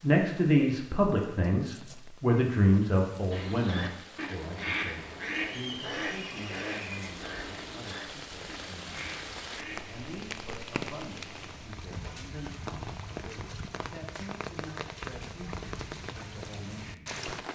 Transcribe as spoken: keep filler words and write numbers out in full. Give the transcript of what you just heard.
Next to these public things were the dreams of old women, or I should say, the interpretation of old women of other people's dreams. And these were abundant, he said, even so abundant that things could not spread easily over the whole nation.